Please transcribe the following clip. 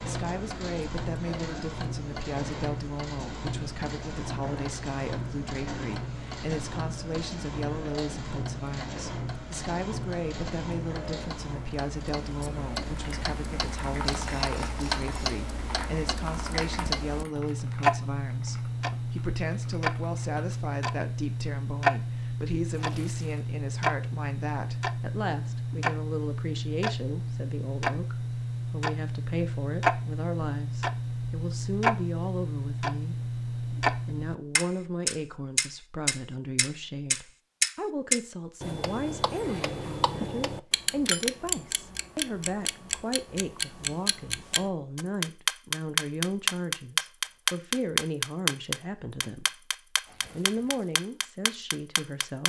The sky was gray, but that made little difference in the Piazza del Duomo, which was covered with its holiday sky of blue drapery, and its constellations of yellow lilies and coats of arms. The sky was gray, but that made little difference in the Piazza del Duomo, which was covered with its holiday sky of blue drapery, and its constellations of yellow lilies and coats of arms. He pretends to look well satisfied, that deep Teramboni, but he's a Medusian in his heart, mind that. At last, we get a little appreciation, said the old oak, but we have to pay for it with our lives. It will soon be all over with me, and not one of my acorns has sprouted under your shade. I will consult some wise animal hunter and get advice. And her back quite ache with walking all night round her young charges, for fear any harm should happen to them. And in the morning, says she to herself,